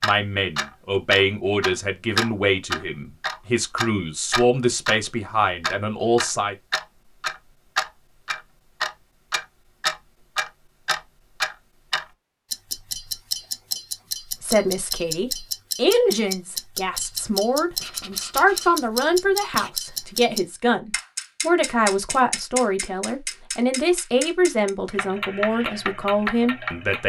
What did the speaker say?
My men, obeying orders, had given way to him. His crews swarmed the space behind, and on all sides... said Miss Katy. "Engines!" gasps Mord, and starts on the run for the house to get his gun. Mordecai was quite a storyteller, and in this Abe resembled his Uncle Mord, as we called him. That